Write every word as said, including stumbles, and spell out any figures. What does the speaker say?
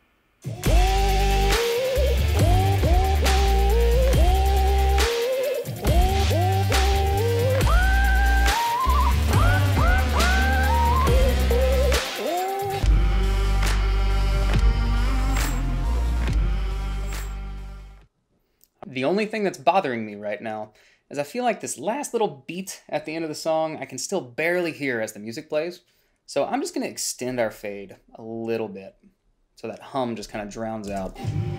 The only thing that's bothering me right now is I feel like this last little beat at the end of the song I can still barely hear as the music plays. So I'm just going to extend our fade a little bit so that hum just kind of drowns out